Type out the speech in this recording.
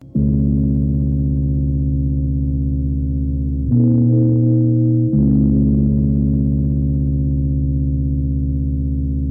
(no speech)